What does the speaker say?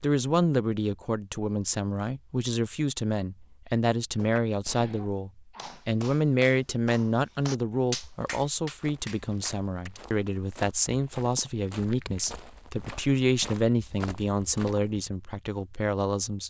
There is one liberty accorded to women samurai which is refused to men, and that is to marry outside the rule. And women married to men not under the rule are also free to become samurai, with that same philosophy of uniqueness, the repudiation of anything beyond similarities and practical parallelisms.